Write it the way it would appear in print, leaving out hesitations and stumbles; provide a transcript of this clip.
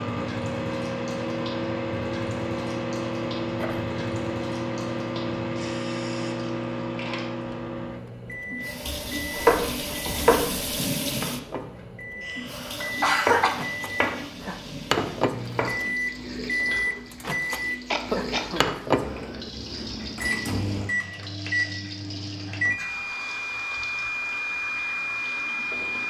(no speech)